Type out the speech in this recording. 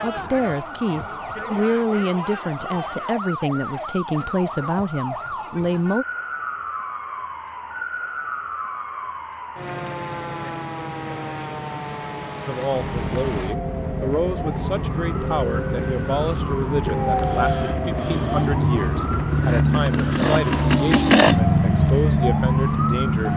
Upstairs, Keith, wearily indifferent as to everything that was taking place about him, lay of all was lowly, arose with such great power that he abolished a religion that had lasted 1500 years, at a time when the slightest deviation from it exposed the offender to danger